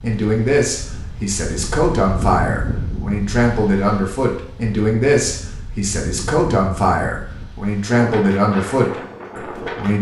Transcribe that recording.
In doing this, he set his coat on fire. When he trampled it underfoot. In doing this, he set his coat on fire. When he trampled it underfoot.